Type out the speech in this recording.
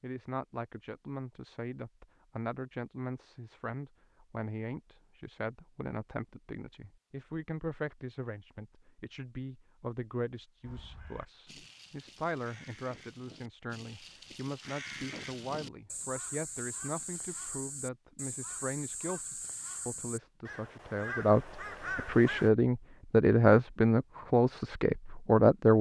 It is not like a gentleman to say that another gentleman's his friend when he ain't, she said with an attempt at dignity. If we can perfect this arrangement, it should be of the greatest use to us. Miss Tyler, interrupted Lucien sternly, you must not speak so wildly, for as yet there is nothing to prove that Mrs. Vrain is guilty. To listen to such a tale without appreciating that it has been a close escape, or that there